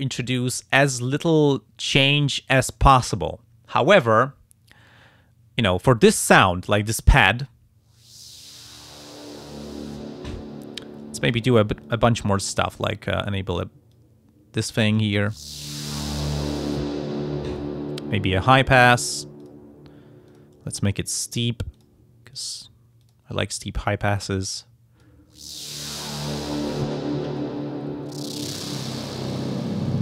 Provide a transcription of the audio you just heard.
introduce as little change as possible. However, you know, for this sound, like this pad, let's maybe do a bunch more stuff, like enable this thing here. Maybe a high pass. Let's make it steep, because I like steep high passes.